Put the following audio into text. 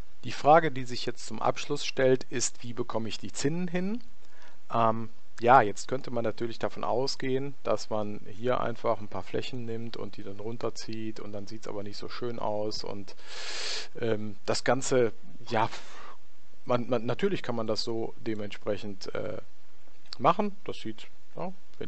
Die Frage, die sich jetzt zum Abschluss stellt, ist, wie bekomme ich die Zinnen hin? Ja, jetzt könnte man natürlich davon ausgehen, dass man hier einfach ein paar Flächen nimmt und die dann runterzieht und dann sieht es aber nicht so schön aus und das Ganze, ja, natürlich kann man das so dementsprechend machen. Das sieht, ja,